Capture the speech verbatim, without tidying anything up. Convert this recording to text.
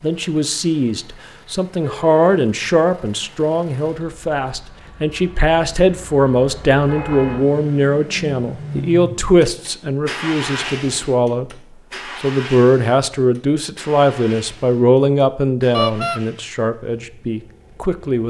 Then she was seized. Something hard and sharp and strong held her fast, and she passed head foremost down into a warm, narrow channel. The eel twists and refuses to be swallowed, so the bird has to reduce its liveliness by rolling up and down in its sharp-edged beak. Quickly, with